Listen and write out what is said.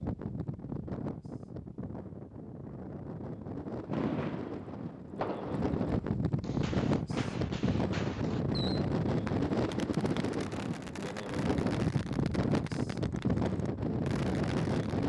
(no speech)